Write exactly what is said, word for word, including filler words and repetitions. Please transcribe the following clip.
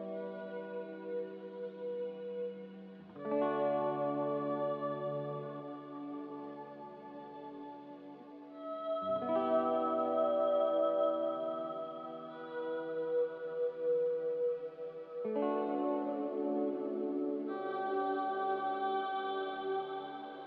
(no speech)